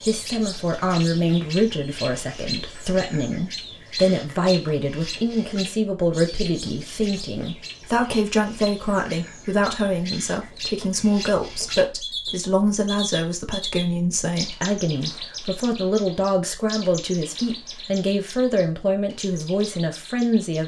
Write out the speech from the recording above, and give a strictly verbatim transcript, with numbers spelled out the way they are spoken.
His semaphore arm remained rigid for a second, threatening. Then it vibrated with inconceivable rapidity, fainting. Thalcave drank very quietly, without hurrying himself, taking small gulps, but as long as a lazo, as the Patagonians say. Agony, before the little dog scrambled to his feet and gave further employment to his voice in a frenzy of